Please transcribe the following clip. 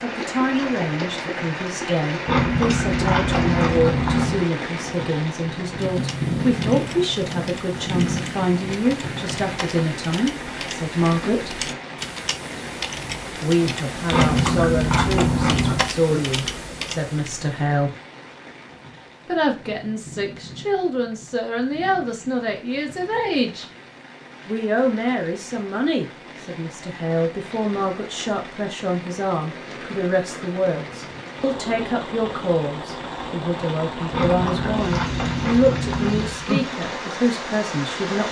At the tiny range the previous day, they set out on their walk to see Nicholas Higgins and his daughter. "We thought we should have a good chance of finding you just after dinner time," said Margaret. "We have had our sorrow too since we saw you," said Mr. Hale. "But I've gotten 6 children, sir, and the eldest not 8 years of age." "We owe Mary some money," said Mr. Hale, before Margaret's sharp pressure on his arm could arrest the words. "We'll take up your cause." The widow opened her eyes wide and looked at the new speaker, with whose presence she had not